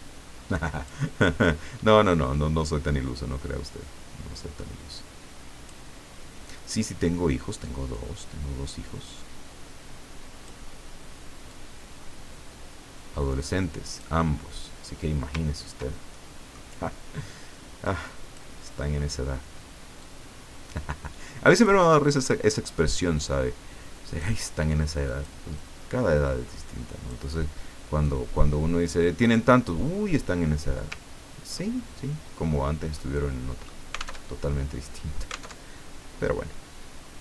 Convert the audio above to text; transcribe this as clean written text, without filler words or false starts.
No soy tan iluso, no crea usted. No soy tan iluso. Sí tengo hijos, tengo dos hijos. Adolescentes, ambos. Así que imagínese usted. Están en esa edad. A veces me va a dar esa expresión, ¿sabe? O sea, están en esa edad. Cada edad es distinta, ¿no? Entonces, cuando uno dice, tienen tantos, están en esa edad. Sí, como antes estuvieron en otra. Totalmente distinta. Pero bueno.